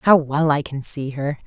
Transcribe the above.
How well I can see her.